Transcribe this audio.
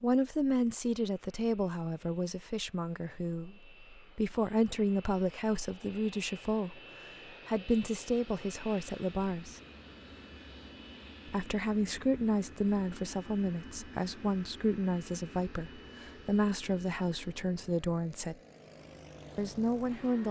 One of the men seated at the table, however, was a fishmonger who, before entering the public house of the Rue du Chaffaut, had been to stable his horse at Le Bars. After having scrutinized the man for several minutes, as one scrutinizes a viper, the master of the house returned to the door and said, "There is no one who